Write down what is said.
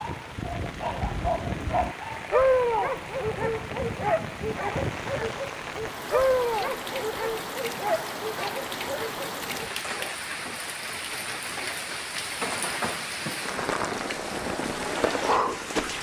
(no speech)